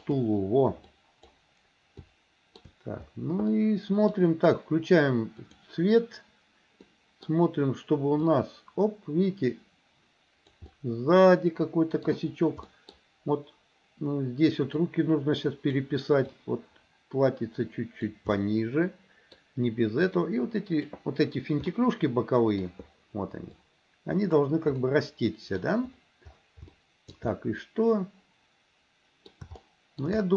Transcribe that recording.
стулу. Так, ну и смотрим, так, включаем цвет, смотрим, чтобы у нас, оп, видите, сзади какой-то косячок, вот, ну, здесь вот руки нужно сейчас переписать, вот, платьице чуть-чуть пониже, не без этого, и вот эти финтиклюшки боковые, вот они должны как бы растечься, да? Так, и что? Ну, я думаю,